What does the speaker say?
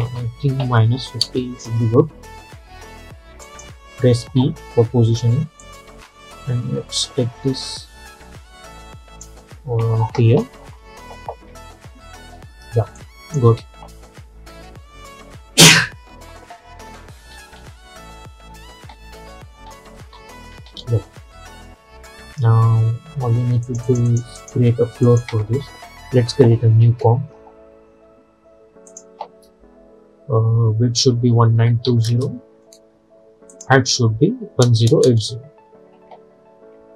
I think -50 should be good. Press P for positioning, and let's take this here. Yeah, good. Good. Now all we need to do is create a floor for this. Let's create a new comp. Width should be 1920, height should be 1080.